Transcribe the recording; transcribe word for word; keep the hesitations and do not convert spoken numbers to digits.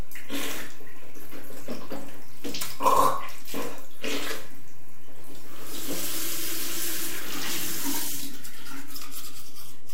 (no speech)